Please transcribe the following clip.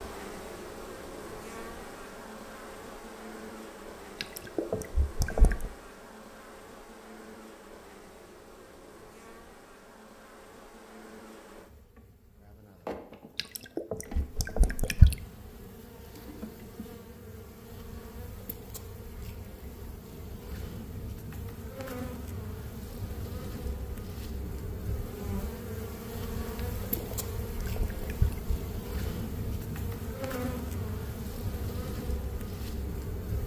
(no speech)